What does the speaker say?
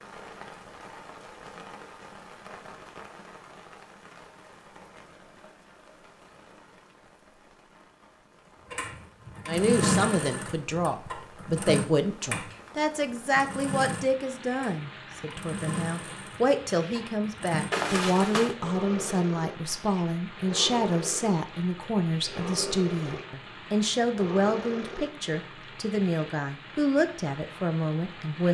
I knew some of them could draw, but they wouldn't draw. That's exactly what Dick has done, said Torpenhow. Wait till he comes back. The watery autumn sunlight was falling, and shadows sat in the corners of the studio and showed the well-groomed picture to the Nilghai, who looked at it for a moment and whispered.